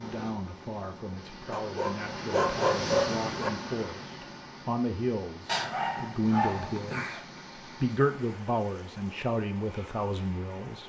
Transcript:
down far from its proud and natural towers of rock and forest, on the hills, the dwindled hills, begirt with bowers and shouting with 1,000 rills.